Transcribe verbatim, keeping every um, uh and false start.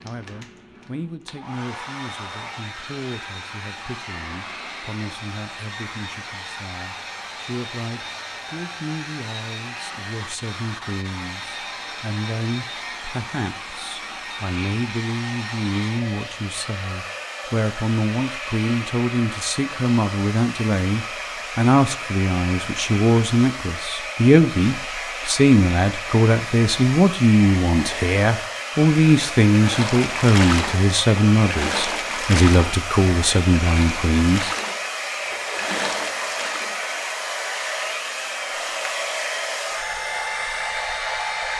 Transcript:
However, when he would take no refusal but implored her to have pity on him, promising her everything she could desire, she replied, "Give me the eyes of your seven queens, and then, perhaps, I may believe you mean what you say." Whereupon the White Queen told him to seek her mother without delay, and ask for the eyes which she wore as a necklace. The yogi, seeing the lad, called out fiercely, "What do you want here?" All these things he brought home to his seven mothers, as he loved to call the seven blind queens.